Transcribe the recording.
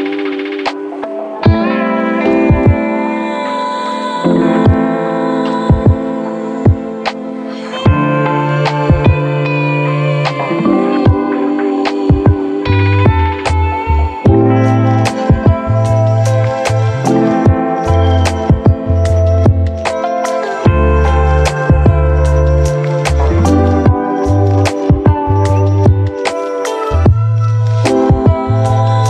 (no speech)